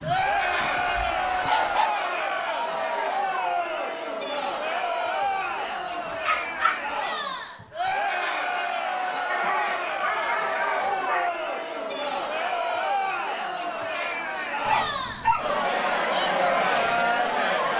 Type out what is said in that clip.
(no speech)